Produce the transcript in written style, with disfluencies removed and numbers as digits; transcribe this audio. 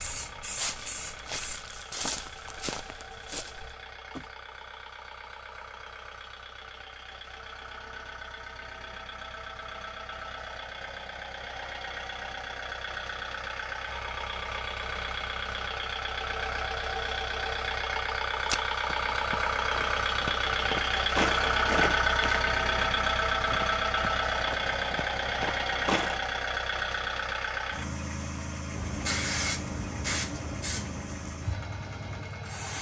(no speech)